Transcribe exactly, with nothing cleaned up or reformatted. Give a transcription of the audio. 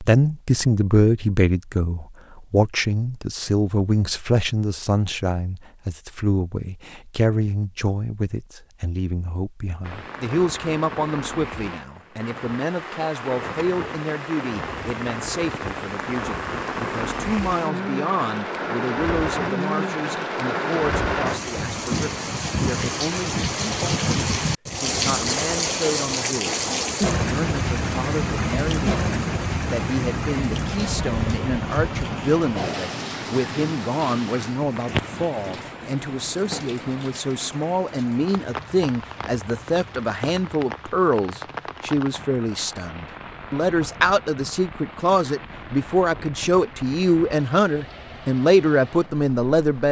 Then, kissing the bird, he bade it go, watching the silver wings flash in the sunshine as it flew away, carrying joy with it and leaving hope behind. The hills came up on them swiftly now, and if the men of Caswell failed in their duty, it meant safety for the fugitive, because two miles beyond were the willows of the marshes and the fords across the Asper River. There could only be two alternatives, since not a man showed on the hills. Learn that her father had married again, that he had been the keystone in an arch of villainy that, with him gone, was now about to fall, and to associate him with so small and mean a thing as the theft of a handful of pearls, she was fairly stunned. Letters out of the secret closet before I could show it to you and Hunter, and later I put them in the leather bag